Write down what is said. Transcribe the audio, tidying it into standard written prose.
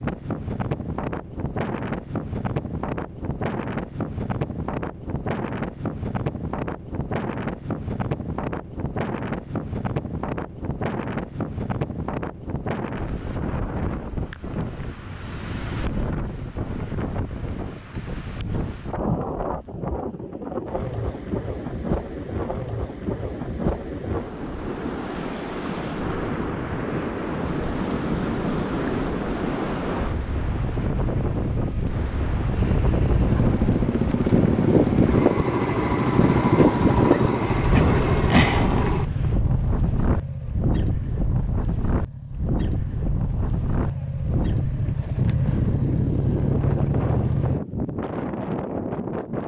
(no speech)